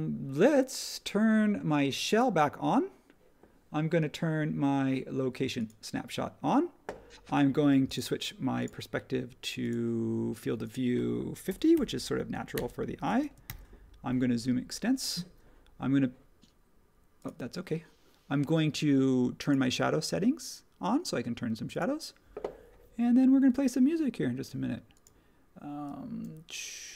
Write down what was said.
Let's turn my shell back on. I'm going to turn my location snapshot on. I'm going to switch my perspective to field of view 50, which is sort of natural for the eye. I'm going to zoom extents. I'm going to, oh, that's okay. I'm going to turn my shadow settings on so I can turn some shadows. And then we're going to play some music here in just a minute.